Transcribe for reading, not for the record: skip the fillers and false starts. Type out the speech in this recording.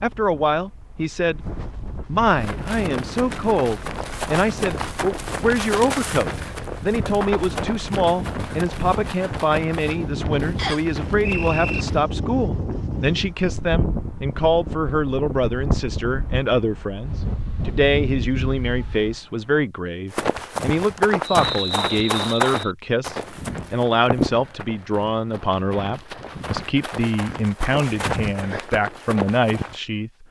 After a while, he said, "My, I am so cold." And I said, "Well, where's your overcoat?" Then he told me it was too small, and his papa can't buy him any this winter, so he is afraid he will have to stop school. Then she kissed them and called for her little brother and sister and other friends. Today, his usually merry face was very grave, and he looked very thoughtful as he gave his mother her kiss and allowed himself to be drawn upon her lap. Just keep the impounded can back from the knife sheath